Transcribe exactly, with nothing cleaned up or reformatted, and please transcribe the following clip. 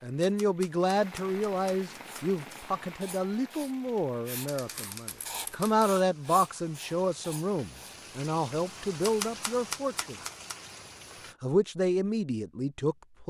And then you'll be glad to realize you've pocketed a little more American money. Come out of that box and show us some room, and I'll help to build up your fortune. Of which they immediately took